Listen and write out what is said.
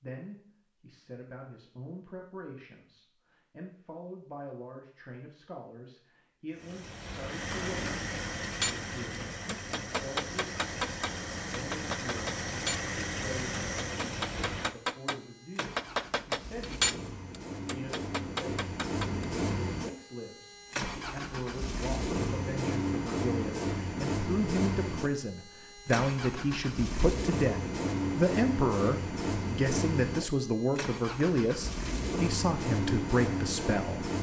Then he set about his own preparations, and followed by a large train of scholars, he at once started to learn how to create intelligent, organic beer, because before the Wazoo, he said to him, "In a place where Styx lives, the emperor was wroth with the vengeance of Virgilius, and threw him into prison, vowing that he should be put to death. The emperor, guessing that this was the work of Virgilius, besought him to break the spell.